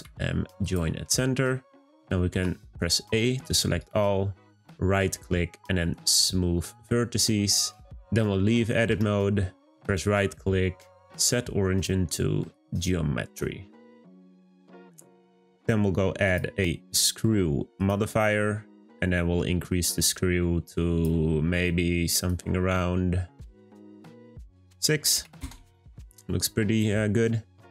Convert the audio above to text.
join at center. Now we can press A to select all, right click and then smooth vertices. Then we'll leave edit mode, press right click, set origin to geometry. Then we'll go add a screw modifier, and then we'll increase the screw to maybe something around 6. Looks pretty good.